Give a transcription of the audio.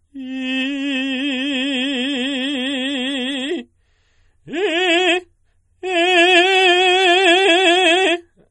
(no speech)